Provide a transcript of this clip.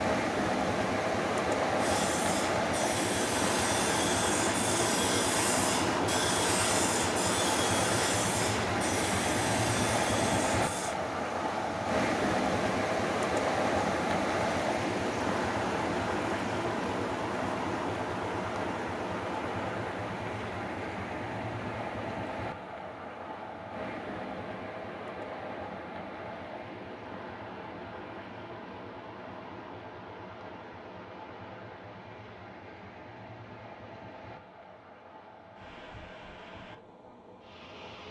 (no speech)